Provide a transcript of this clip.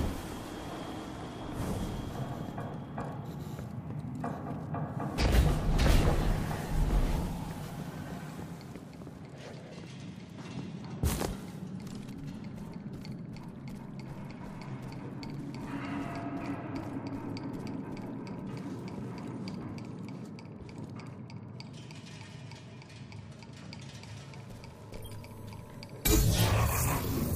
(no speech)